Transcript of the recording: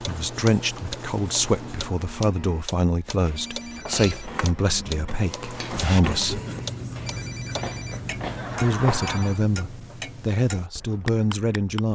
I was drenched with cold sweat before the further door finally closed, safe and blessedly opaque behind us. It was Russet in November. The heather still burns red in July.